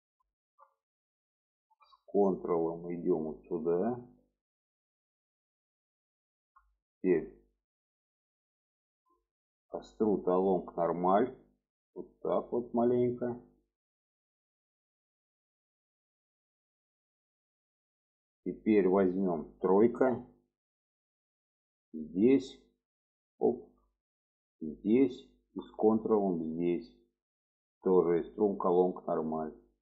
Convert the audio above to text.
С Ctrl идем вот сюда. Теперь Extrude Along нормаль. Вот так вот маленько. Теперь возьмем тройка. Здесь. Оп. Здесь. И с Ctrl здесь. Тоже Extrude Along нормаль.